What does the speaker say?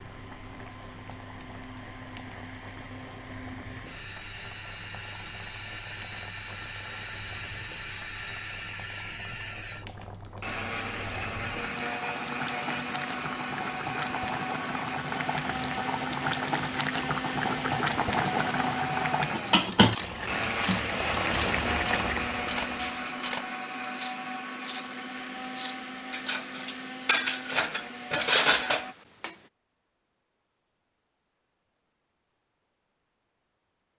(no speech)